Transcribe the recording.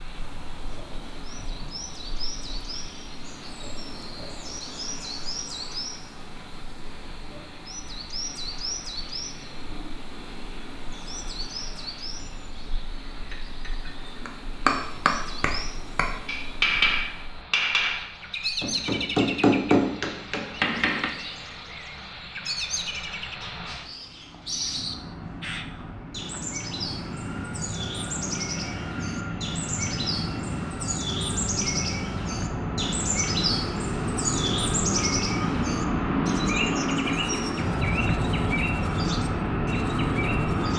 (no speech)